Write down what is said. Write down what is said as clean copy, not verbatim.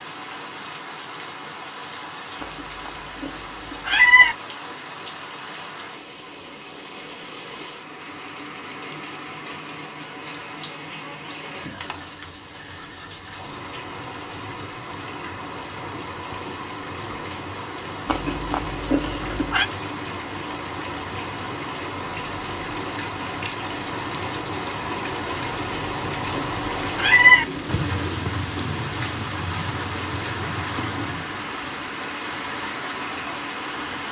(no speech)